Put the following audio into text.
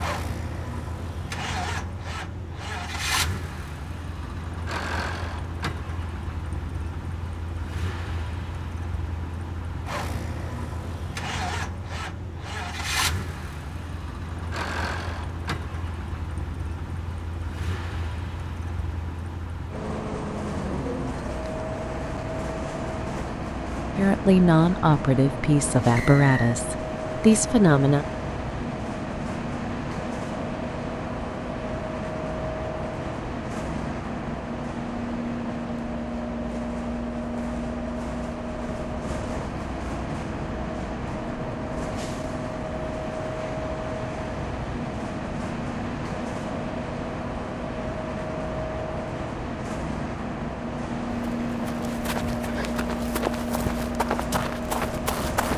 Apparently non-operative piece of apparatus. These phenomena